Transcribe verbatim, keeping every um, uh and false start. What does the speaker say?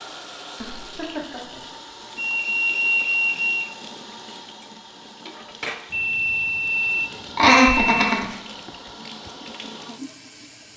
(no speech)